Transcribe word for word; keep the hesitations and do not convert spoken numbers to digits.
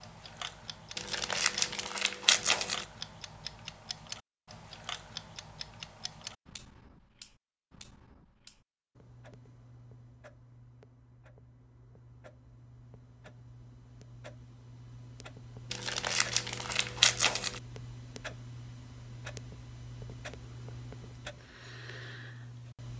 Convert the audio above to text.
(no speech)